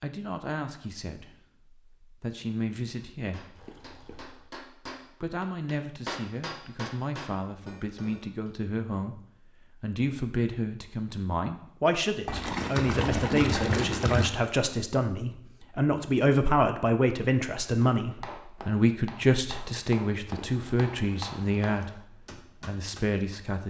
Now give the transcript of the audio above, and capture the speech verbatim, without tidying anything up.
"I do not ask," he said, "that she may visit here. But am I never to see her, because my father forbids me to go to her home, and you forbid her to come to mine?" "Why should it? Only that Mister Davison wishes the man should have justice done me, and not to be overpowered by weight of interest and money." And we could just distinguish the two fir trees in the yard, and the sparely scattered